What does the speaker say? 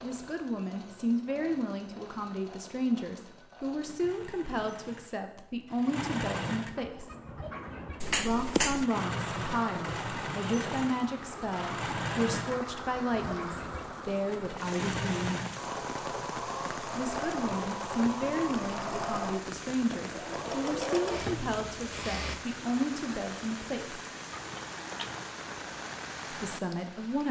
This good woman seemed very willing to accommodate the strangers, who were soon compelled to accept the only two-bedroom place. Rocks on rocks, piled, as if by magic spell, were scorched by lightnings, there with ivy green. This good woman seemed very willing to accommodate the strangers, who were soon compelled to accept the only two beds in the place. The summit of one